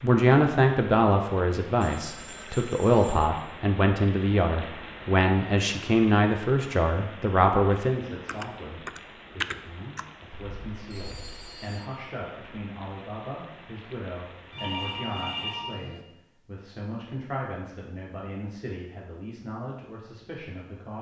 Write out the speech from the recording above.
Morgiana thanked Abdalla for his advice, took the oil pot, and went into the yard, when, as she came nigh the first jar, the robber within said softly, "Is it thine?" It was concealed, and hushed up between Ali Baba, his widow, and Morgiana, his slave, with so much contrivance that nobody in the city had the least knowledge or suspicion of the cause.